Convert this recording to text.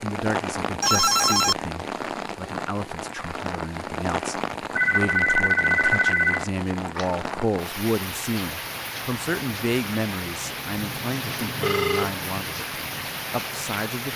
In the darkness, I could just see the thing, like an elephant's trunk more than anything else, waving toward me and touching and examining the wall, poles, wood, and ceiling. From certain vague memories, I am inclined to think my mind wandered up the sides of the